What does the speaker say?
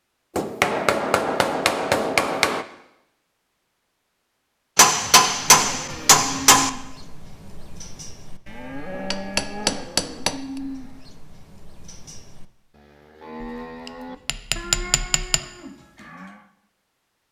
(no speech)